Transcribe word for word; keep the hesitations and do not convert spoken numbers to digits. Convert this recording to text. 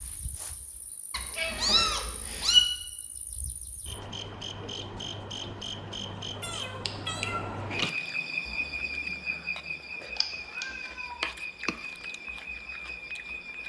(no speech)